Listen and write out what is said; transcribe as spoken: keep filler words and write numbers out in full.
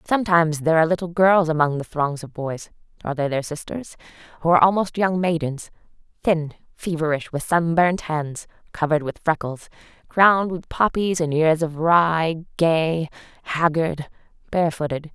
Sometimes there are little girls among the throngs of boys, are they their sisters, who are almost young maidens, thin, feverish, with sunburnt hands, covered with freckles, crowned with poppies and ears of rye, gay, haggard, barefooted,